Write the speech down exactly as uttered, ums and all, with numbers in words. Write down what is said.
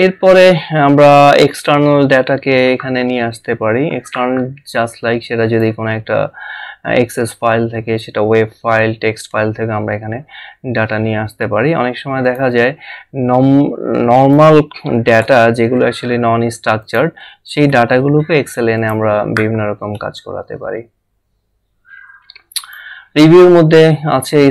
এরপরে আমরা এক্সটার্নাল ডাটাকে এখানে নিয়ে আসতে পারি। এক্সটার্নাল জাস্ট লাইক সেটা যদি কোনো একটা এক্সেস ফাইল থেকে, সেটা ওয়েব ফাইল, টেক্সট ফাইল থেকে আমরা এখানে ডাটা নিয়ে আসতে পারি। অনেক সময় দেখা যায় নর্মাল ডাটা যেগুলো অ্যাকচুয়ালি নন স্ট্রাকচার্ড, সেই ডাটাগুলোকে এক্সেল এনে আমরা বিভিন্ন রকম কাজ করাতে পারি। রিভিউর মধ্যে আছে